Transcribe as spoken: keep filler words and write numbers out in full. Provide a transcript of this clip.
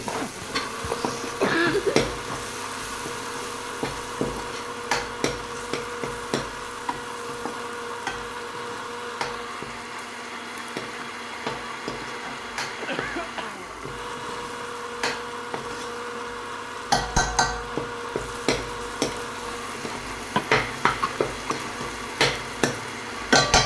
(no speech)